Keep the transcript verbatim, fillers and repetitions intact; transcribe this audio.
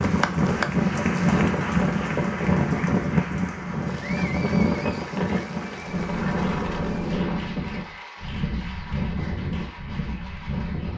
(no speech)